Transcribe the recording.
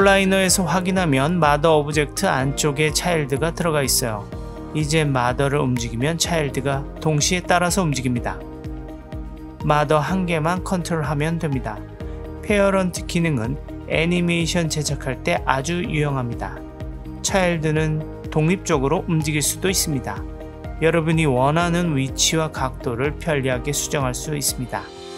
온라이너에서 확인하면 마더 오브젝트 안쪽에 차일드가 들어가 있어요. 이제 마더를 움직이면 차일드가 동시에 따라서 움직입니다. 마더 한 개만 컨트롤하면 됩니다. 페어런트 기능은 애니메이션 제작할 때 아주 유용합니다. 차일드는 독립적으로 움직일 수도 있습니다. 여러분이 원하는 위치와 각도를 편리하게 수정할 수 있습니다.